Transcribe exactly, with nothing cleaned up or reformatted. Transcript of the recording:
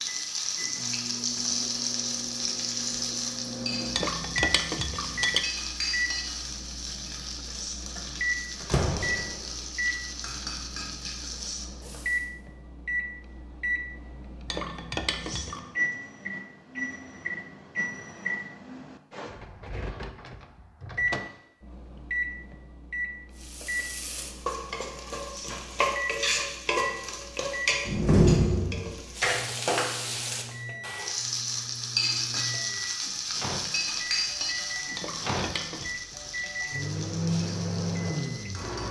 (no speech)